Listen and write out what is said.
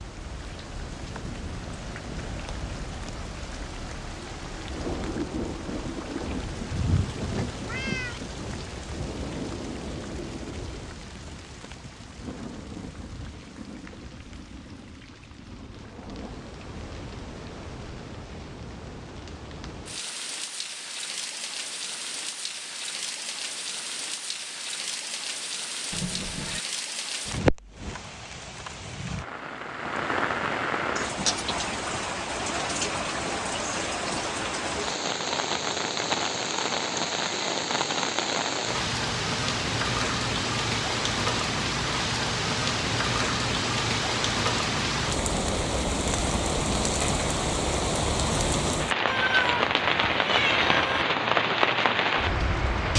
(no speech)